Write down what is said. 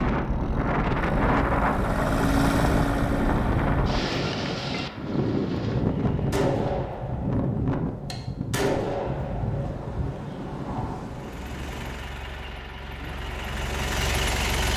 (no speech)